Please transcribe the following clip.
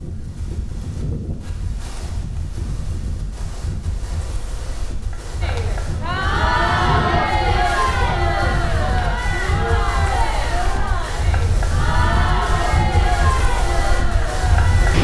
(no speech)